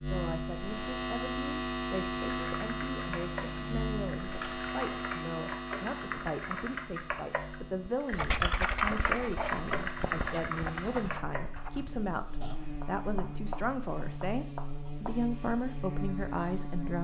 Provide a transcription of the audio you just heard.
So I submit this everything. Like it says empty and there's 6 manual inputs. Spite, no, not the spite. I didn't say spite, but the villainy of the contrary kind. I said meaning womankind. Keeps 'em out. That wasn't too strong for her, say? The young farmer, opening her eyes and drawing